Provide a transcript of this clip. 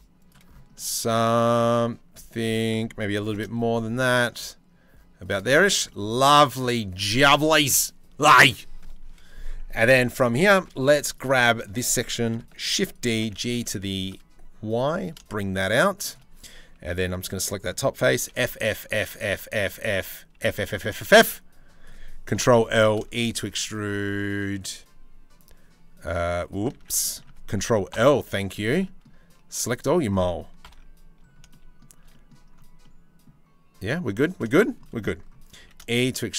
something, maybe a little bit more than that. About there-ish. Lovely jubblies. Aye. And then from here, let's grab this section, Shift D, G to the Y, bring that out. And then I'm just going to select that top face, F, Control L, E to extrude. Whoops. Control L, thank you. Select all, you mole. Yeah, we're good, we're good, we're good. E to extrude.